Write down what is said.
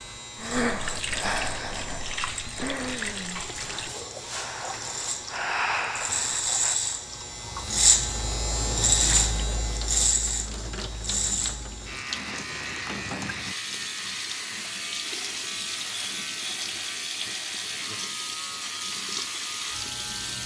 (no speech)